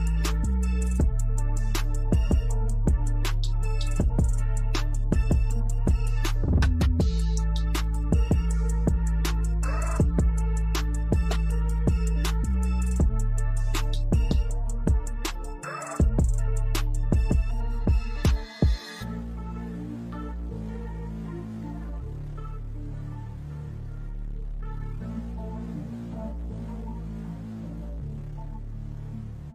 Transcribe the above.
(no speech)